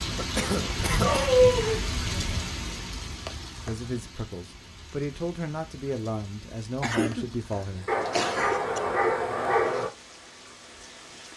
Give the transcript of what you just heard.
As if it's Puckles. But he told her not to be alarmed, as no harm should befall her.